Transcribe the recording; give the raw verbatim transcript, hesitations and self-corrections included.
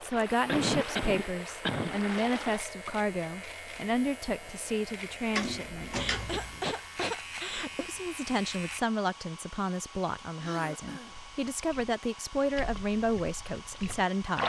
So I got his ship's papers and the manifest of cargo and undertook to see to the transshipment. Focusing his attention with some reluctance upon this blot on the horizon, he discovered that the exploiter of rainbow waistcoats and satin ties